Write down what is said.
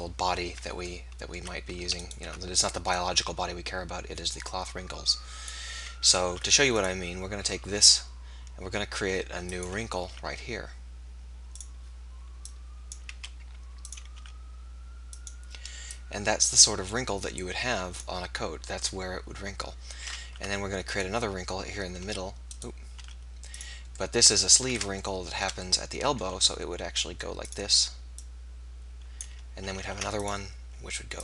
body that we might be using. It's not the biological body we care about, it is the cloth wrinkles. So to show you what I mean, we're going to take this and we're going to create a new wrinkle right here. And that's the sort of wrinkle that you would have on a coat. That's where it would wrinkle. And then we're going to create another wrinkle here in the middle. But this is a sleeve wrinkle that happens at the elbow, so it would actually go like this. And then we'd have another one which would go